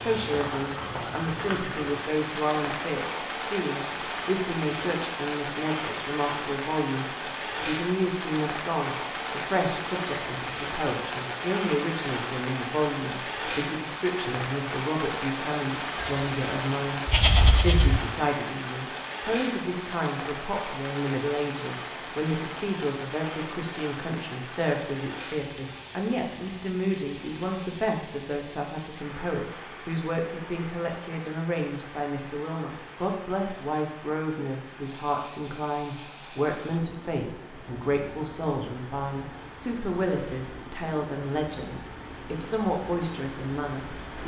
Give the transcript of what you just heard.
socialism and the sympathy with those who are unfit, Jews, who we may judge from Miss Nesbit's remarkable volume, and a new theme of song, a fresh subject matter for poetry. The only original thing in the volume is the description of Mr. Robert Buchanan's Grandeur of Mind. This is decidedly new. Poems of this kind were popular in the Middle Ages, when the cathedrals of every Christian country served as its theatres, and yet Mr. Moody is one of the best of those South African poets whose works have been collected and arranged by Mr. Wilmot. God bless wise Grosvenors whose hearts incline, workmen to faith and grateful souls refine. Cooper Willis's Tales and Legends, if somewhat boisterous in manner,